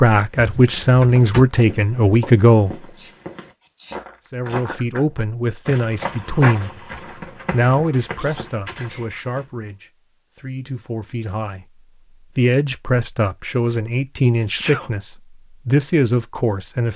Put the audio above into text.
back at which soundings were taken a week ago. Several feet open with thin ice between. Now it is pressed up into a sharp ridge, 3 to 4 feet high. The edge pressed up shows an 18-inch thickness. This is, of course, an